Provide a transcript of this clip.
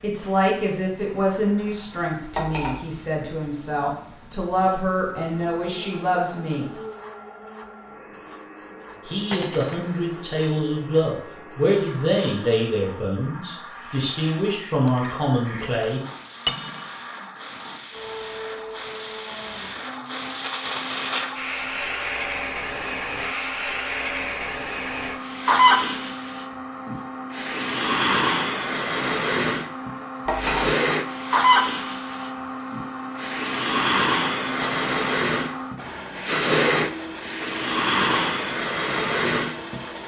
"It's like as if it was a new strength to me," he said to himself, "to love her and know as she loves me." He of the 100 tales of love, where did they lay their bones, distinguished from our common clay?